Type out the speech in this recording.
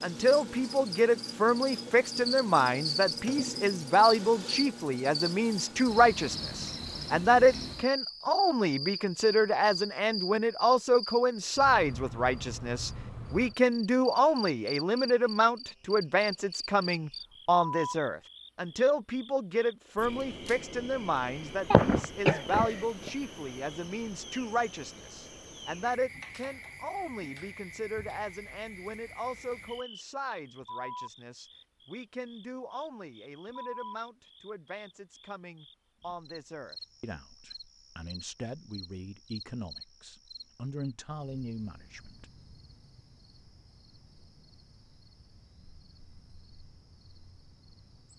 until people get it firmly fixed in their minds that peace is valuable chiefly as a means to righteousness, and that it can only be considered as an end when it also coincides with righteousness, we can do only a limited amount to advance its coming on this earth. Until people get it firmly fixed in their minds that peace is valuable chiefly as a means to righteousness, and that it can only be considered as an end when it also coincides with righteousness, we can do only a limited amount to advance its coming on this earth. And instead we read economics under entirely new management.